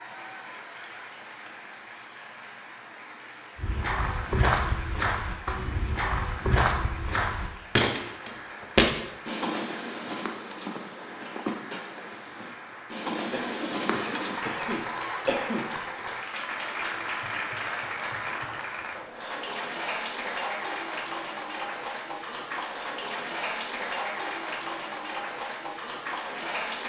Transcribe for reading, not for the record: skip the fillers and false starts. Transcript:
(no speech)